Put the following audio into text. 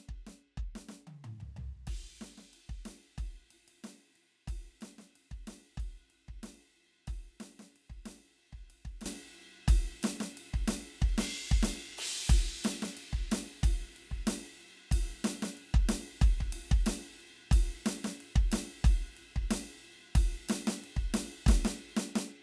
(no speech)